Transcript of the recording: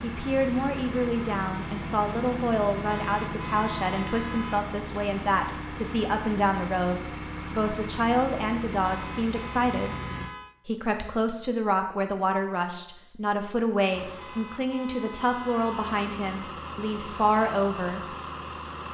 He peered more eagerly down and saw little Hoyle run out of the cowshed and twist himself this way and that to see up and down the road. Both the child and the dog seemed excited. He crept close to the rock where the water rushed, not a foot away, and clinging to the tough laurel behind him, leaned far over.